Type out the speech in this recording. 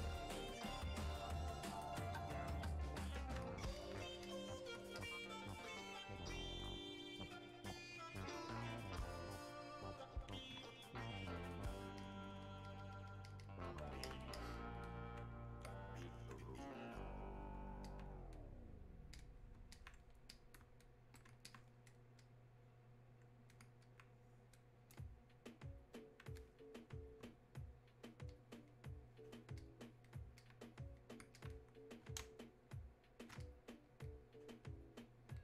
(no speech)